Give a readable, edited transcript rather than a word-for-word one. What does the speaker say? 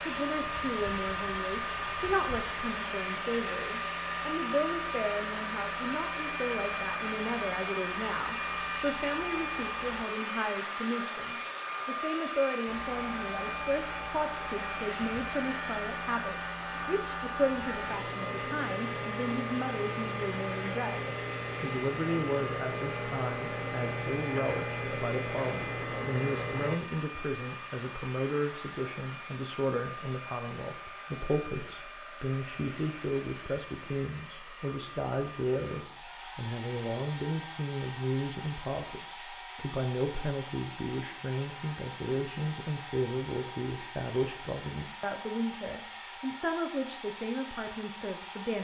The dinners too were more homely, but not less plentiful and savory, and the bill of fare in their house would not be so like that in another as it is now, for family receipts were held in high estimation. The same authority informed me that its first pottage was made from his toilet habit, which, according to the fashion of the time, had been his mother's usual morning dress. His liberty was at this time as ill-relished by the Parliament, when he was thrown into prison as a promoter of sedition and disorder in the Commonwealth. The pulpits, being chiefly filled with Presbyterians or disguised Royalists, and having long been the scene of news and politics, could by no penalty be restrained from declarations unfavorable to the established government. Throughout the winter, in some of which the same apartments served for dancing.